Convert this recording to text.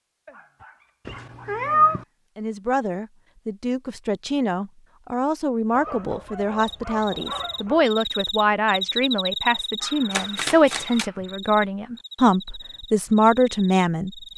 and his brother, the Duke of Strachino, are also remarkable for their hospitalities. The boy looked with wide eyes dreamily past the two men, so attentively regarding him. Hump, this martyr to Mammon,